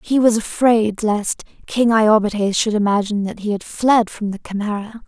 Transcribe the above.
He was afraid lest King Iobates should imagine that he had fled from the Chimera.